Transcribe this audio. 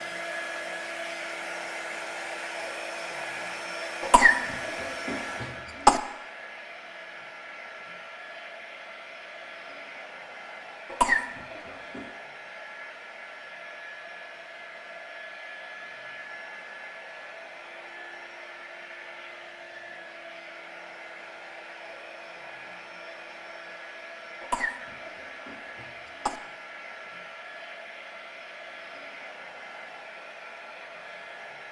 (no speech)